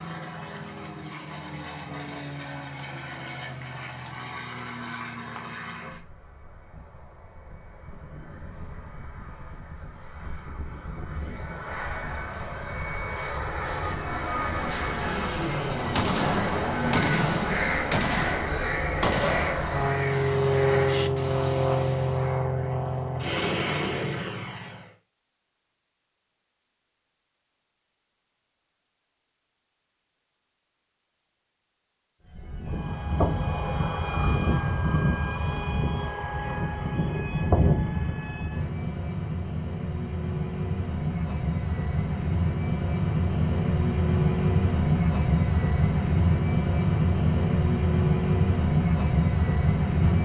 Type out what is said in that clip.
(no speech)